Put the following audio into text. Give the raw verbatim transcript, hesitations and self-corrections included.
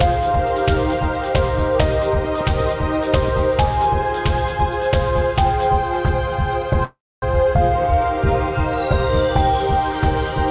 (no speech)